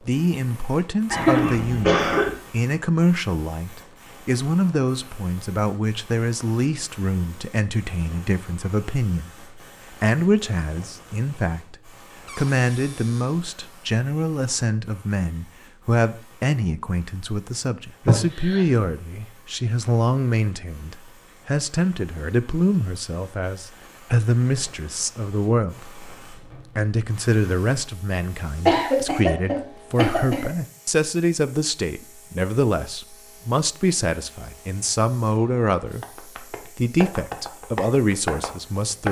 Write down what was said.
The importance of the unit in a commercial light is one of those points about which there is least room to entertain a difference of opinion, and which has, in fact, commanded the most general assent of men who have any acquaintance with the subject. The superiority she has long maintained has tempted her to plume herself as the mistress of the world, and to consider the rest of mankind as created for her benefit. Necessities of the state, nevertheless, must be satisfied in some mode or other. The defect of other resources must